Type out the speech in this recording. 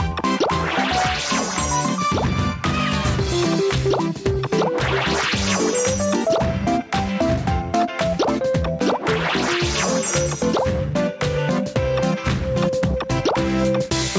(no speech)